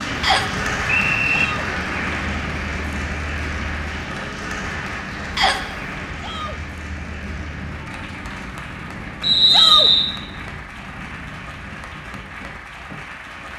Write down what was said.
(no speech)